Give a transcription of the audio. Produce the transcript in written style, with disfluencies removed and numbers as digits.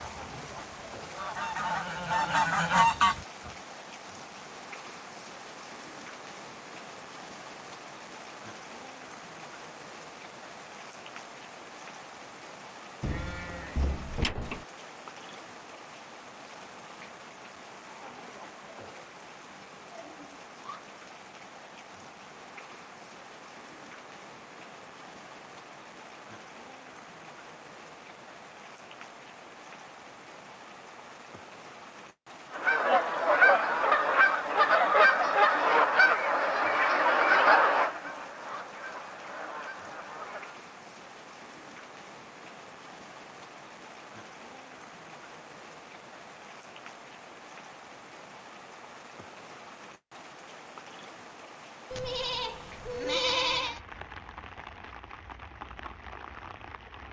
(no speech)